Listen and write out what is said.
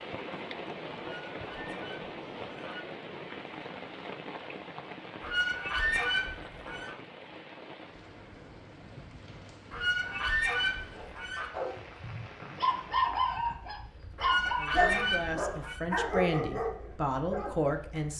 Glass of French brandy, bottle, cork, and